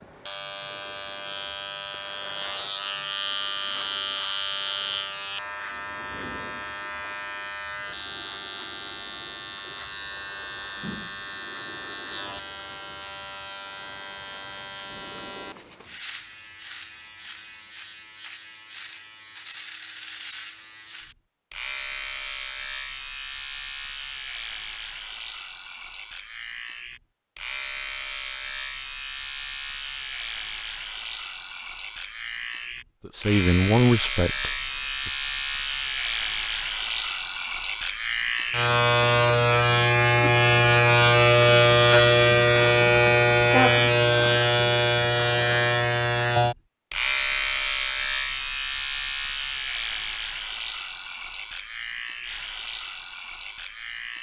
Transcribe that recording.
That save in one respect.